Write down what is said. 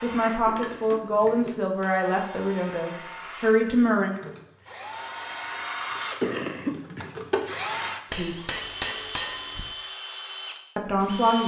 With my pockets full of gold and silver, I left the Redondo, hurried to Marin. Peace. Kept on flogging